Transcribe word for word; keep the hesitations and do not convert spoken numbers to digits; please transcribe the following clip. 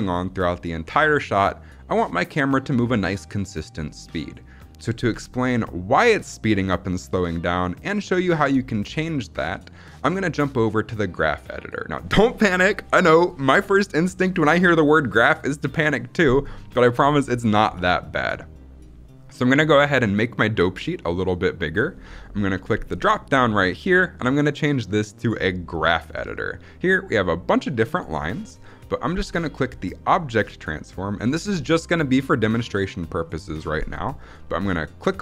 on throughout the entire shot, I want my camera to move a nice consistent speed. So to explain why it's speeding up and slowing down and show you how you can change that, I'm gonna jump over to the graph editor. Now don't panic, I know my first instinct when I hear the word graph is to panic too, but I promise it's not that bad. So I'm gonna go ahead and make my dope sheet a little bit bigger. I'm gonna click the drop down right here and I'm gonna change this to a graph editor. Here we have a bunch of different lines, but I'm just gonna click the object transform, and this is just gonna be for demonstration purposes right now, but I'm gonna click